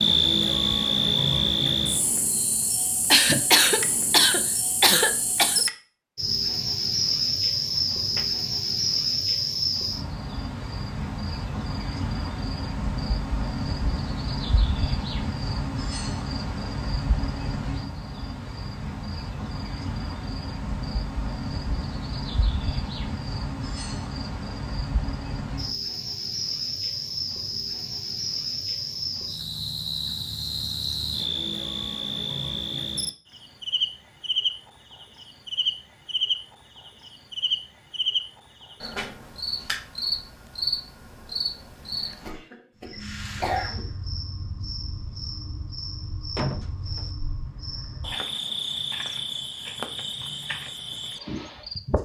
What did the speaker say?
(no speech)